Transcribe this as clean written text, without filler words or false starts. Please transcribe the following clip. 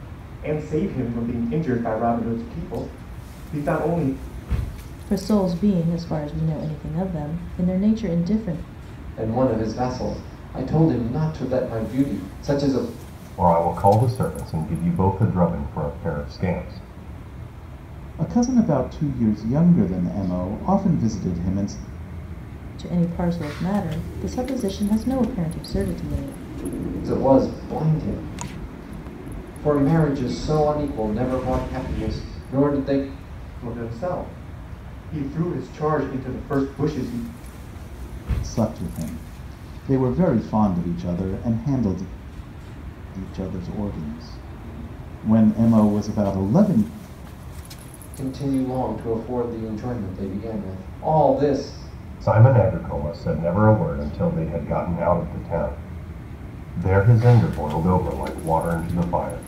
and save him from being injured by Robin Hood's people. He found only... For souls being, as far as we know anything of them, in their nature indifferent. And one of his vassals, I told him not to let my beauty, such as a... Or I will call the servants and give you both a drubbing for a pair of scamps. A cousin about 2 years younger than M.O. often visited him and... To any parcel of matter, the supposition has no apparent absurdity in it. As it was, blind him. For marriages so unequal never brought happiness, nor did they... For himself. He threw his charge into the first bushes he... Slept with him. They were very fond of each other and handled each other's organs. When M.O. was about 11... Continue long to afford the enjoyment they began with. All this... Simon Agricoma said never a word until they had gotten out of the town. There his anger boiled over like water into the fire.